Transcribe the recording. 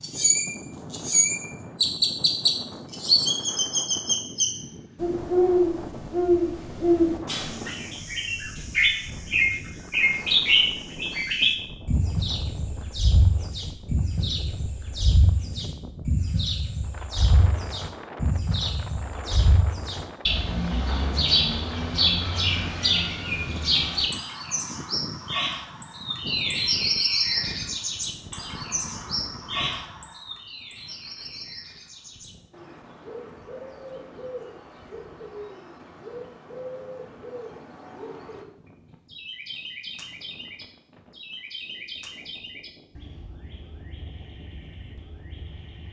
(no speech)